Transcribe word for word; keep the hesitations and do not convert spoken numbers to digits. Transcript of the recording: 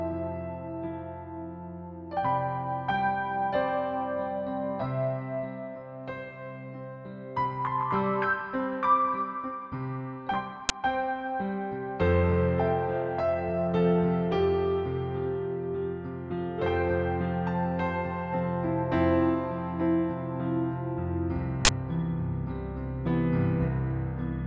(no speech)